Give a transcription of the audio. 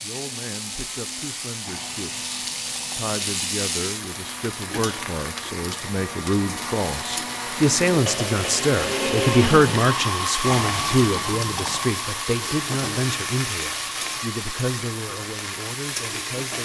The old man picked up 2 slender sticks, tied them together with a strip of birch bark so as to make a rude cross. The assailants did not stir. They could be heard marching and swarming too at the end of the street, but they did not venture into it, either because they were awaiting orders or because they